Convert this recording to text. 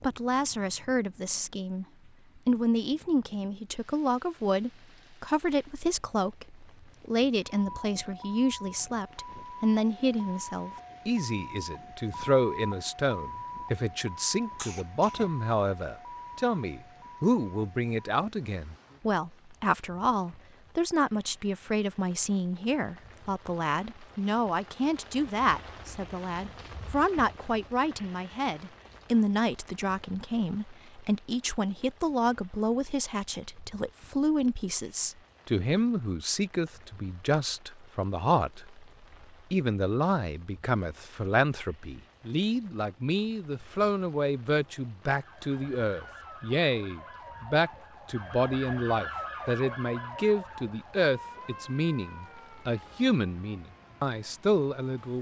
But Lazarus heard of this scheme, and when the evening came he took a log of wood, covered it with his cloak, laid it in the place where he usually slept, and then hid himself. Easy is it to throw in a stone. If it should sink to the bottom, however, tell me, who will bring it out again? Well, after all, there's not much to be afraid of my seeing here, thought the lad. No, I can't do that, said the lad, for I'm not quite right in my head. In the night the Draken came, and each one hit the log a blow with his hatchet till it flew in pieces. To him who seeketh to be just from the heart, even the lie becometh philanthropy. Lead, like me, the flown away virtue back to the earth, yea, back to body and life, that it may give to the earth its meaning, a human meaning. I still a little